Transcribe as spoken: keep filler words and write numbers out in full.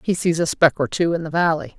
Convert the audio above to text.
He sees a speck or two in the valley.